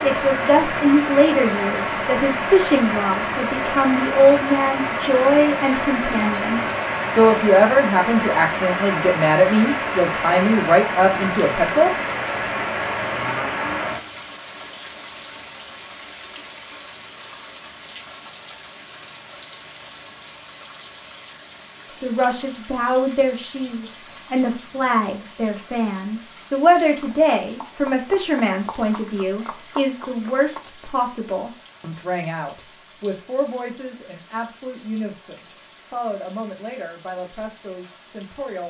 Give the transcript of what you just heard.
It was thus in his later years that his fishing rod had become the old man's joy and companion. So if you ever happen to accidentally get mad at me, you'll tie me right up into a pretzel? The rushes bowed their sheaves, and the flags their fans. The weather today, from a fisherman's point of view, is the worst possible. Rang out, with 4 voices in absolute unison, followed a moment later by Lopresto's stentorial